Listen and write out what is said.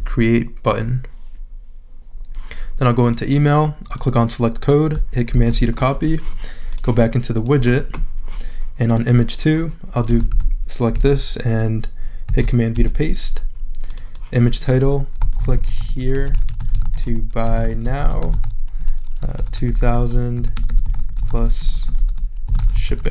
create button. Then I'll go into email, I'll click on select code, hit Command C to copy, go back into the widget, and on image 2, I'll select this and hit Command V to paste. Image title, click here to buy now, 2000 plus